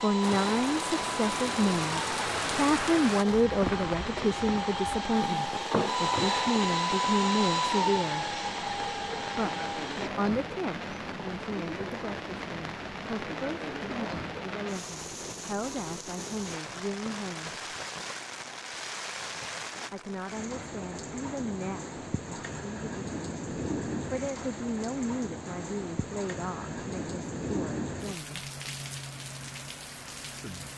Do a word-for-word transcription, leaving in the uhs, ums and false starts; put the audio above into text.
For nine successive moments, Catherine wondered over the repetition of the disappointment, which each morning became more severe. But, on the tenth, when she entered the breakfast room, her first glance was a letter, held out by Henry's willing hand. I cannot understand even now, for there could be no need of my being flayed off to make this pure exchange.